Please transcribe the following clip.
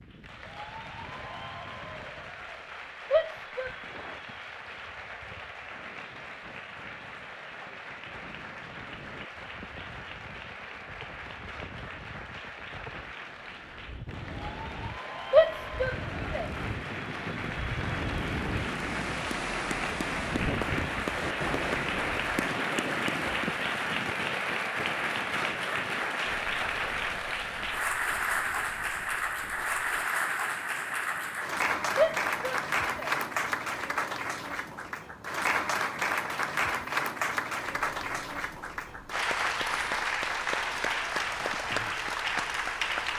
(no speech)